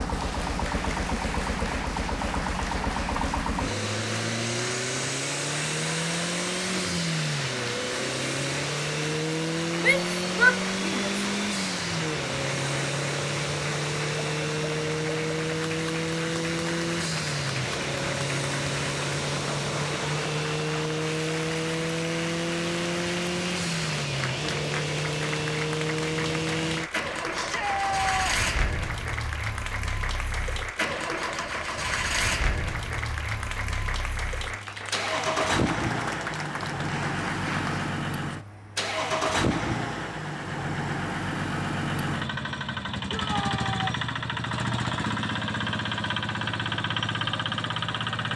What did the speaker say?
(no speech)